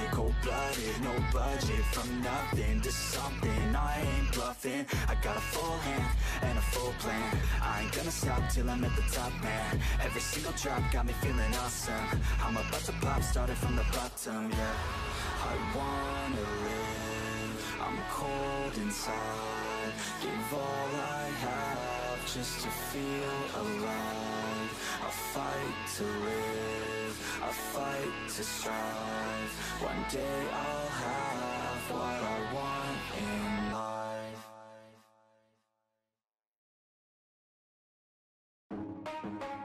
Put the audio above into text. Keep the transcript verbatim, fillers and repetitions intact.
Cold-blooded, no budget, from nothing to something. I ain't bluffing, I got a full hand and a full plan. I ain't gonna stop till I'm at the top, man. Every single drop got me feeling awesome. I'm about to pop, started from the bottom, yeah. I wanna live, I'm cold inside. Give all I have just to feel alive. I fight to live, I fight to strive. One day I'll have what I want in life.